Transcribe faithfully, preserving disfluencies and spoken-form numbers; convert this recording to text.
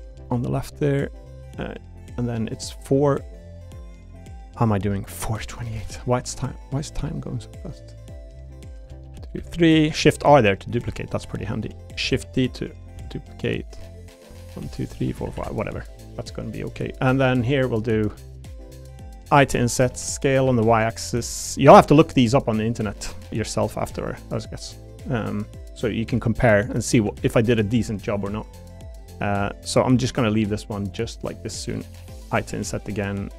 on the left there, uh, and then it's four. How am I doing? four twenty-eight. Why is time? Why is time going so fast? Two, three. Shift R there to duplicate. That's pretty handy. Shift D to duplicate. One, two, three, four, five. Whatever. That's going to be okay. And then here we'll do I to inset scale on the y-axis. You'll have to look these up on the internet yourself after, I guess, um, so you can compare and see what if I did a decent job or not. Uh, so I'm just going to leave this one just like this soon. I to inset again,